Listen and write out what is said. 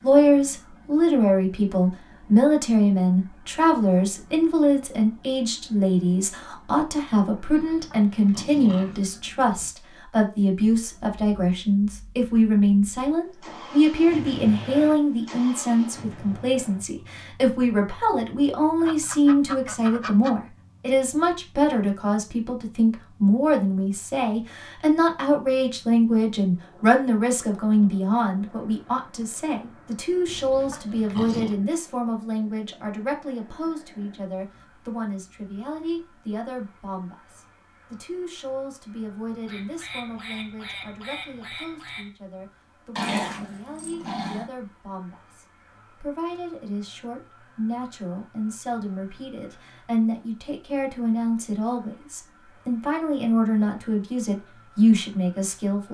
lawyers, literary people, military men, travelers, invalids, and aged ladies ought to have a prudent and continual distrust of the abuse of digressions. If we remain silent, we appear to be inhaling the incense with complacency. If we repel it, we only seem to excite it the more. It is much better to cause people to think more than we say, and not outrage language and run the risk of going beyond what we ought to say. The two shoals to be avoided in this form of language are directly opposed to each other. The one is triviality, the other bombast. The two shoals to be avoided in this form of language are directly opposed to each other. The one is triviality, the other bombast. Provided it is short, natural, and seldom repeated, and that you take care to announce it always. And finally, in order not to abuse it, you should make a skillful